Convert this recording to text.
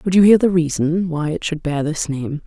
Would you hear the reason why it should bear this name?